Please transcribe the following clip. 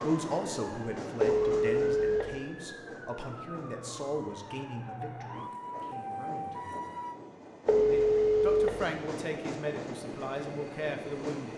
Those also who had fled to dens and caves, upon hearing that Saul was gaining a victory, came running to him. Dr. Frank will take his medical supplies and will care for the wounded.